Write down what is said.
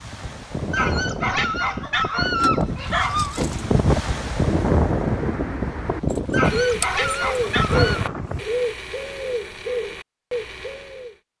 (no speech)